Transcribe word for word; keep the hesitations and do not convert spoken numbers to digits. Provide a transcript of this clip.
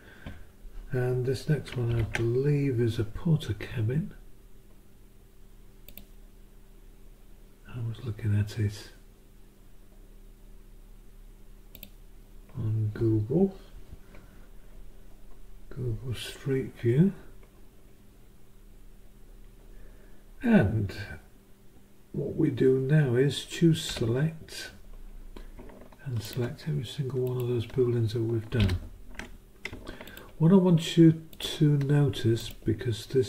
And this next one I believe is a porter cabin. I was looking at it on Google, Google Street View, and what we do now is choose select and select every single one of those buildings that we've done. What I want you to notice, because this